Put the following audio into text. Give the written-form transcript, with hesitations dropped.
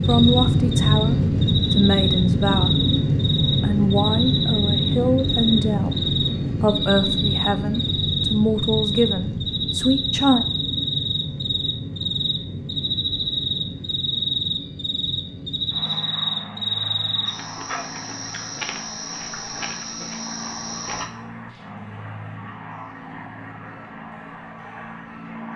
From lofty tower to maiden's bower, and wide o'er hill and dell, of earthly heaven to mortals given, sweet chime.